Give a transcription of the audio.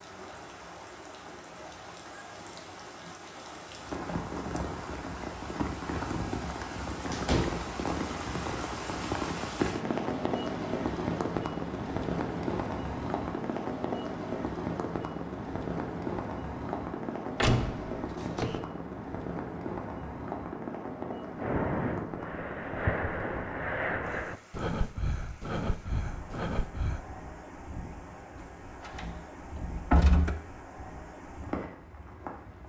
(no speech)